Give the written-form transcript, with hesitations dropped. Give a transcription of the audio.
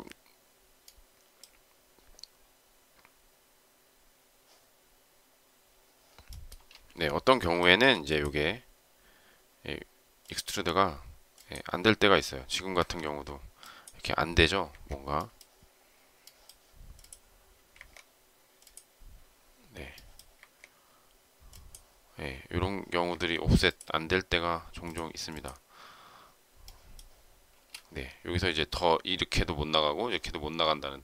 네, 어떤 경우에는 이제 요게 익스트루드가 안 될 때가 있어요. 지금 같은 경우도 이렇게 안 되죠. 뭔가 이런 경우들이 옵셋 안 될 때가 종종 있습니다. 네, 여기서 이제 더 이렇게도 못 나가고 이렇게도 못 나간다는